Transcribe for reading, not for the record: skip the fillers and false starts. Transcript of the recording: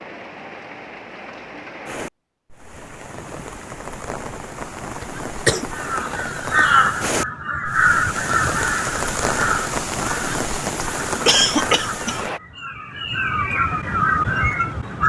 (no speech)